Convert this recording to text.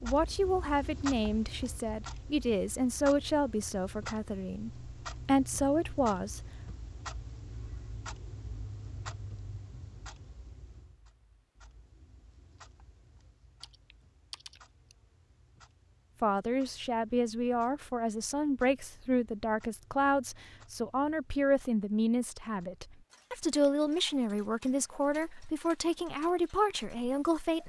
"What you will have it named," she said. "It is, and so it shall be so for Catherine." And so it was. Fathers, shabby as we are, for as the sun breaks through the darkest clouds, so honor peereth in the meanest habit. I have to do a little missionary work in this quarter before taking our departure, eh, Uncle Phaeton?